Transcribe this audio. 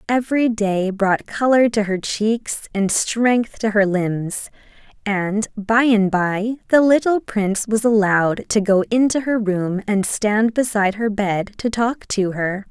Every day brought color to her cheeks and strength to her limbs, and by and by the little prince was allowed to go into her room and stand beside her bed to talk to her.